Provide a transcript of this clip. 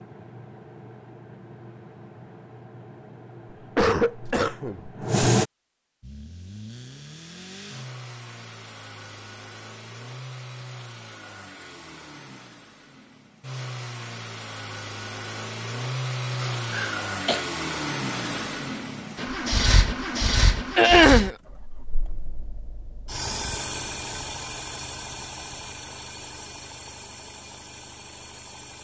(no speech)